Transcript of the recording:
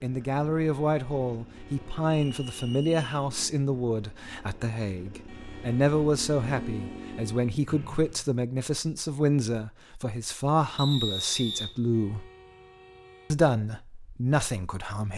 In the gallery of Whitehall he pined for the familiar house in the wood at The Hague, and never was so happy as when he could quit the magnificence of Windsor for his far humbler seat at Loo. Done, nothing could harm him.